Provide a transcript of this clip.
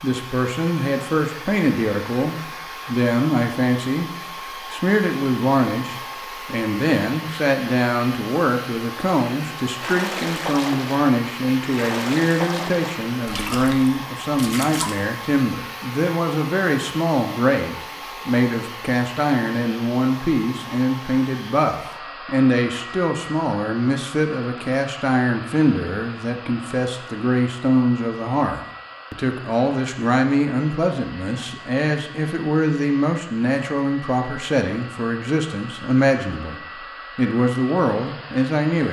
This person had first painted the article, then, I fancy, smeared it with varnish, and then sat down to work with the combs to streak and comb the varnish into a weird imitation of the grain of some nightmare timber. There was a very small grate, made of cast iron in one piece and painted buff, and a still smaller misfit of a cast iron fender that confessed the gray stones of the hearth. I took all this grimy unpleasantness as if it were the most natural and proper setting for existence imaginable. It was the world as I knew it.